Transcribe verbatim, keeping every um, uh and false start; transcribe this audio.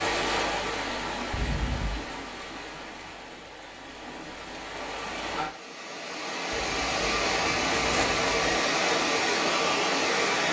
(no speech)